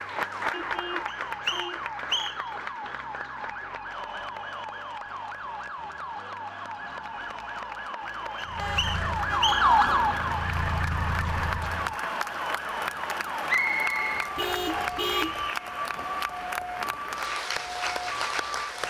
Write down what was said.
(no speech)